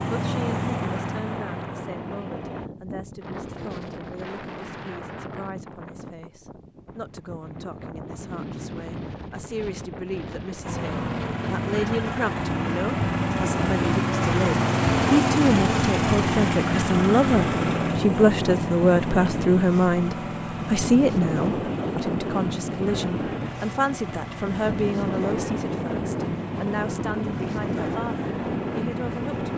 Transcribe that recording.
Both changed and almost turned around at the same moment, and there stood Mr. Thornton with a look of displeased surprise upon his face. "Not to go on talking in this heartless way, I seriously believe that Mrs. Hale, that lady in Crampton, you know, hasn't many weeks to live. You two mistake poor Frederick for some lover." She blushed as the word passed through her mind. "I see it now," got into conscious collision, and fancied that, from her being on a low seat at first, and now standing behind her father, he had overlooked